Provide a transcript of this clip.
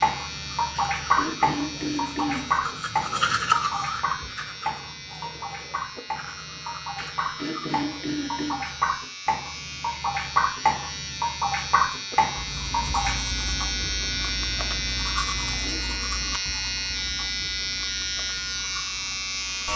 (no speech)